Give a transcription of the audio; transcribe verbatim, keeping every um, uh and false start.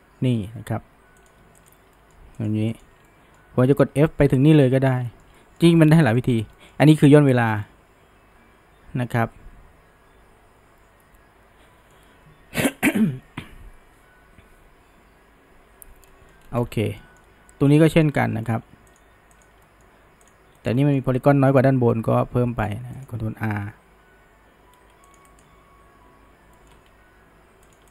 นี่นะครับอย่างนี้ผมจะกด F ไปถึงนี่เลยก็ได้จริงมันได้หลายวิธีอันนี้คือย่นเวลานะครับ โอเคตัวนี้ก็เช่นกันนะครับแต่นี่มันมีโพลีกอนน้อยกว่าด้านบนก็เพิ่มไปนะ Ctrl R